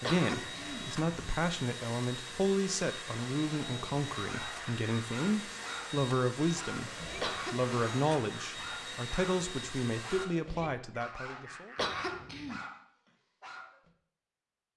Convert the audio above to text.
Again, is not the passionate element wholly set on ruling and conquering and getting fame? Lover of wisdom, lover of knowledge, are titles which we may fitly apply to that part of the soul.